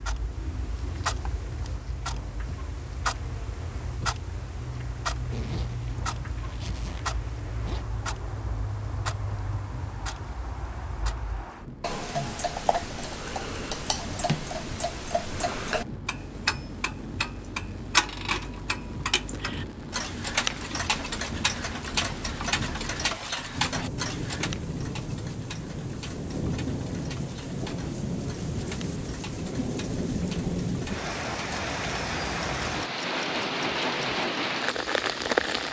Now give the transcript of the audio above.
(no speech)